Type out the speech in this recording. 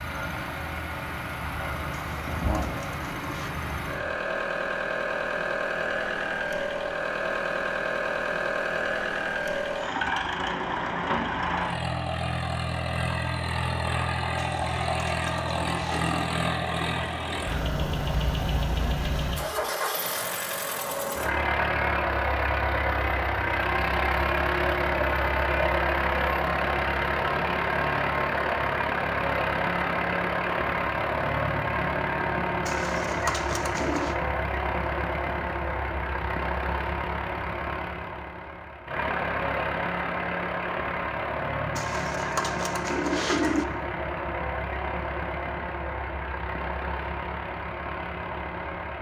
(no speech)